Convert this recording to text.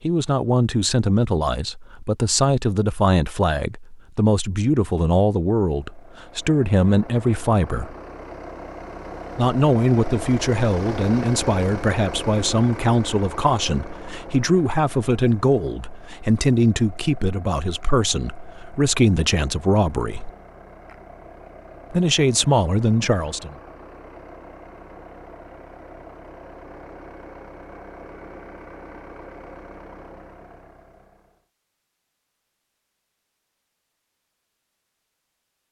He was not one to sentimentalize, but the sight of the defiant flag, the most beautiful in all the world, stirred him in every fiber. Not knowing what the future held, and inspired perhaps by some counsel of caution, he drew half of it in gold, intending to keep it about his person, risking the chance of robbery. Then a shade smaller than Charleston.